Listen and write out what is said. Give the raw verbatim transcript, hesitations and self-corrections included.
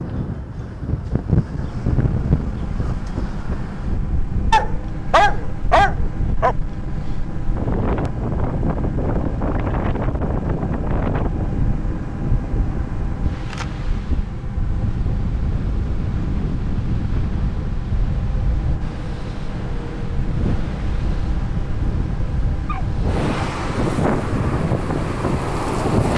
(no speech)